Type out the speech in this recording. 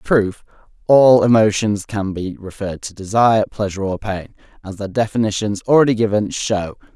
Proof: all emotions can be referred to desire, pleasure or pain, as their definitions already given show